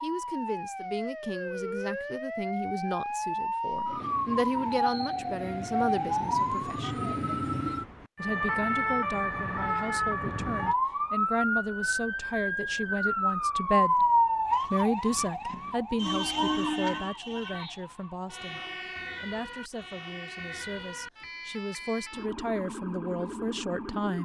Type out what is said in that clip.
He was convinced that being a king was exactly the thing he was not suited for, and that he would get on much better in some other business or profession. It had begun to grow dark when my household returned, and grandmother was so tired that she went at once to bed. Mary Dusak had been housekeeper for a bachelor rancher from Boston, and after several years in his service, she was forced to retire from the world for a short time.